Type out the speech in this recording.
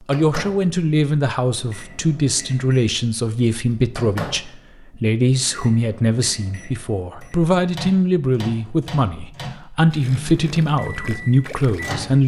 Alyosha went to live in the house of 2 distant relations of Yefim Petrovich, ladies whom he had never seen before, provided him liberally with money, and even fitted him out with new clothes and